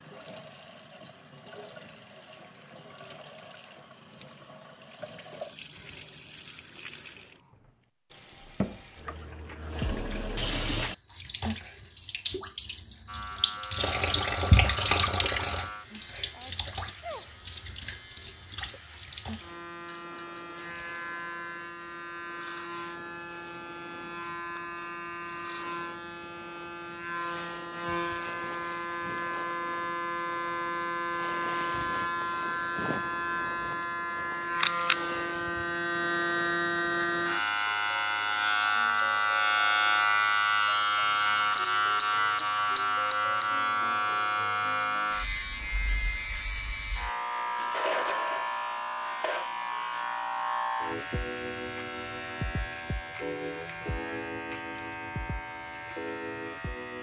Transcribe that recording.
(no speech)